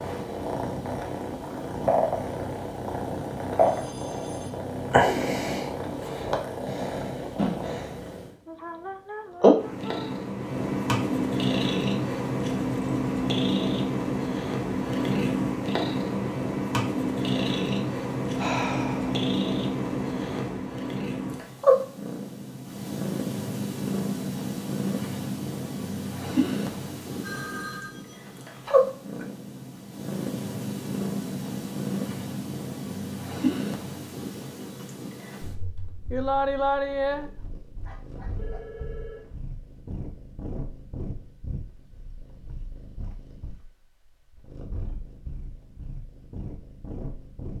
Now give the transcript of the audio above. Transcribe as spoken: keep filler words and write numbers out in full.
You lottie lottie, yeah?